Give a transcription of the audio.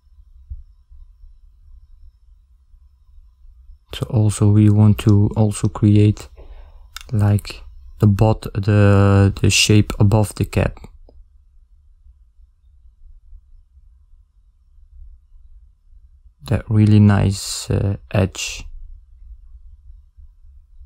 So also we want to also create like the shape above the cap. That really nice edge.